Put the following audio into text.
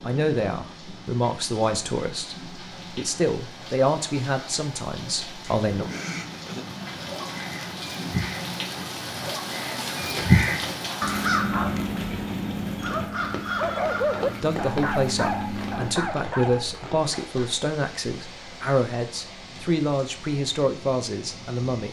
"I know they are," remarks the wise tourist. "Yet still, they are to be had sometimes, are they not?" Dug the whole place up, and took back with us a basket full of stone axes, arrowheads, 3 large prehistoric vases, and a mummy.